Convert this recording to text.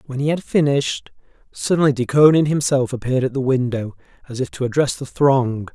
When he had finished, suddenly Daeconin himself appeared at the window, as if to address the throng,